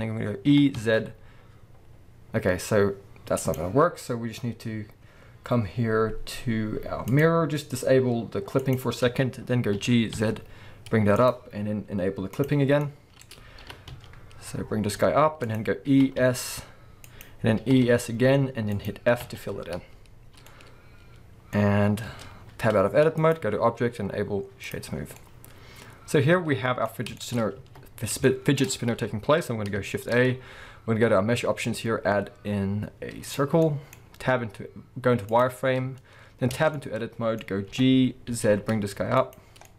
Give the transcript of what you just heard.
I'm going to go E, Z. Okay, so that's not going to work, so we just need to come here to our mirror, just disable the clipping for a second, then go G, Z, bring that up, and then enable the clipping again. So bring this guy up, and then go E, S, and then E, S again, and then hit F to fill it in. And tab out of edit mode, go to object, and enable shade smooth. So here we have our fidget spinner taking place. I'm going to go Shift A. We're going to go to our mesh options here, add in a circle, go into wireframe, then tab into edit mode, go G, Z, bring this guy up,